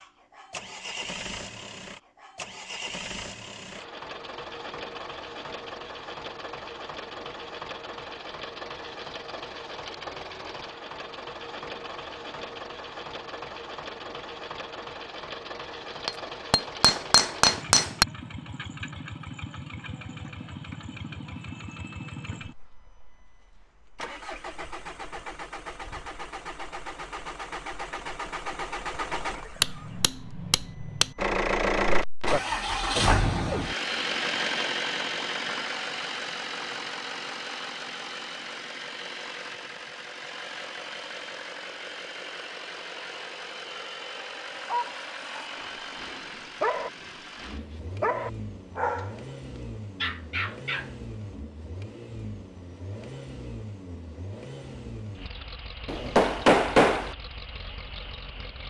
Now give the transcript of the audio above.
(no speech)